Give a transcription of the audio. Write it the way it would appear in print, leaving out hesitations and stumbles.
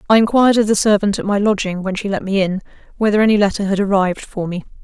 I inquired of the servant at my lodging when she let me in whether any letter had arrived for me.